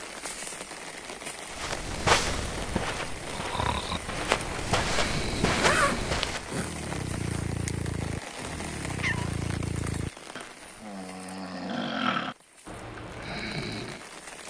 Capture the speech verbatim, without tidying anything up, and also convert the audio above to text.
(no speech)